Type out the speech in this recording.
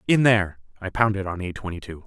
In there! I pounded on A22.